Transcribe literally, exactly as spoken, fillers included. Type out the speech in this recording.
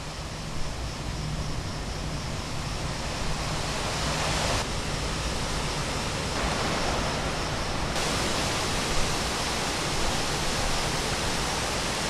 (no speech)